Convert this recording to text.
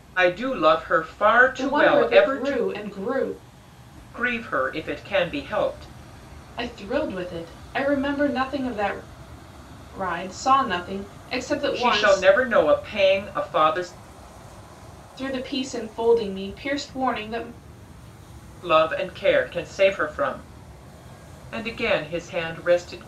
I do love her far too well ever to grieve her if it can be helped. I thrilled with it. I remember nothing of that ride, saw nothing, except that once... She shall never know a pang of father's... Through the peace enfolding me, pierced warning that... love and care can save her from. And again his hand rested